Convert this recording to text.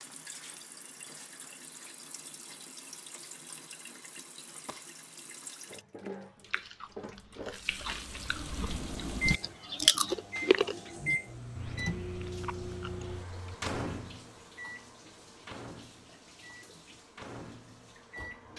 (no speech)